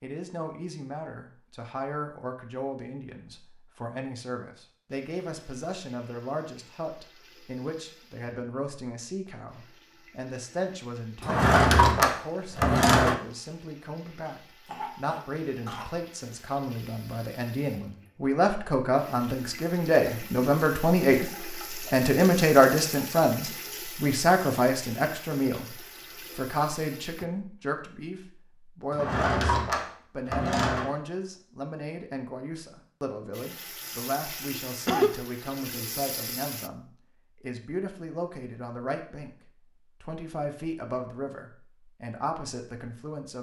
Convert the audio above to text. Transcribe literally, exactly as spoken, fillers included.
It is no easy matter to hire or cajole the Indians for any service. They gave us possession of their largest hut, in which they had been roasting a sea cow, and the stench was intolerable. The coarse hair was simply combed back, not braided into plaits as commonly done by the Andean women. We left Coca on Thanksgiving Day, November twenty-eighth, and to imitate our distant friends, we sacrificed an extra meal: fricasseed chicken, jerked beef, boiled rice, bananas, oranges, lemonade, and guayusa. Little village, the last we shall see till we come within sight of the Amazon, is beautifully located on the right bank, twenty-five feet above the river, and opposite the confluence of